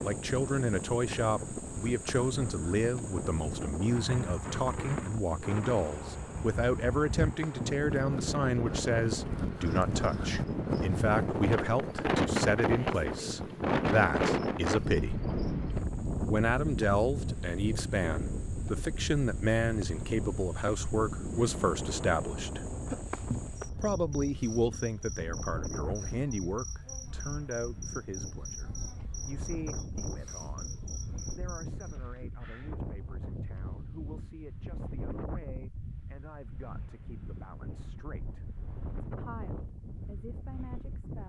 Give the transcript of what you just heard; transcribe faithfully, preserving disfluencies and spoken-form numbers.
Like children in a toy shop, we have chosen to live with the most amusing of talking and walking dolls, without ever attempting to tear down the sign which says, "Do not touch." In fact, we have helped to set it in place. That is a pity. When Adam Delved and Eve span, the fiction that man is incapable of housework was first established. Probably he will think that they are part of your own handiwork, turned out for his pleasure. You see, he went on, there are seven or eight other newspapers in town who will see it just the other way, and I've got to keep the balance straight. Kyle, as if by magic spell,